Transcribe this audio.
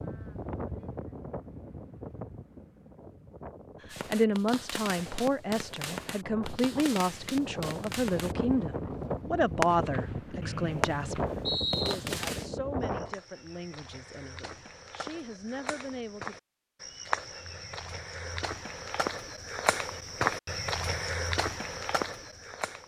And in a month's time, poor Esther had completely lost control of her little kingdom. "What a bother!" exclaimed Jasper. "She has to have so many different languages anyway. She has never been able to..."